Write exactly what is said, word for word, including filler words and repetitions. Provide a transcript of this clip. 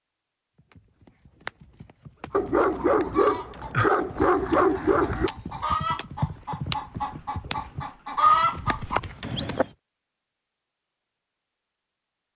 (no speech)